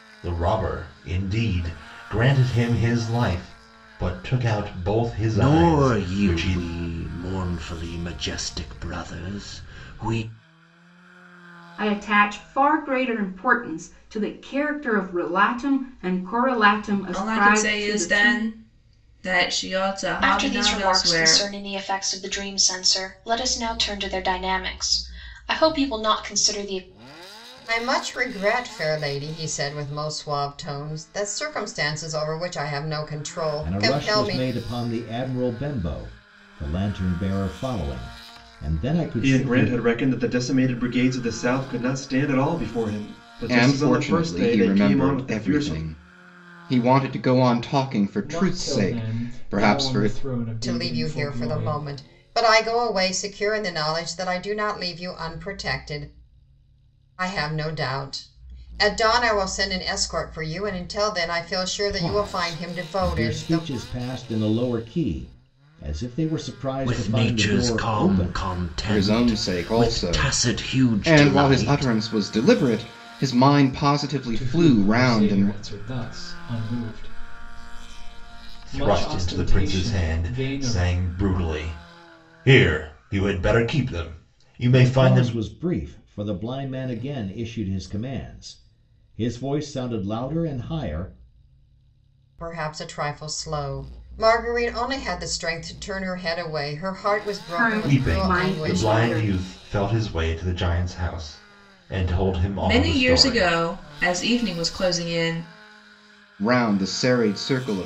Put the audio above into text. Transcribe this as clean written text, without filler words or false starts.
The robber, indeed, granted him his life, but took out both his eyes. Nor ye, mournfully majestic brothers, I attach far greater importance to the character of relatum and correlatum ascribed to the... All I can say is then that she ought to hobnob elsewhere. After these remarks concerning the effects of the dream sensor, let us now turn to their dynamics. I hope you will not consider the... I much regret, fair lady, he said with most suave tones, that circumstances over which I have no control and a rush was made upon the Admiral Benbow, the lantern-bearer following, and then I could... Ian Grant had reckoned that the decimated brigades of the South could not stand at all before him, but just as on the first day they came on with everything. He wanted to go on talking for truth's sake, perhaps for... to leave you here for the moment, but I go away secure in the knowledge that I do not leave you unprotected. I have no doubt. At dawn I will send an escort for you, and until then I feel sure that you will find him devoted. Their speeches passed in the lower key, as if they were surprised to find the door open. With nature's calm content, for his own sake also. With tacit huge delight. And while his utterance was deliberate, his mind positively flew round and... thus, unmoved. Thrust into the prince's hand, saying brutally, "Here, you had better keep them. You may find them..." was brief, for the blind man again issued his commands. His voice sounded louder and higher. Perhaps a trifle slow. Marguerite only had the strength to turn her head away. Her heart was broken with cruel anguish. The blind youth felt his way to the giant's house and told him all the story. Many years ago, as evening was closing in, round the serried circle of